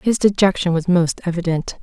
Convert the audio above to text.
His dejection was most evident.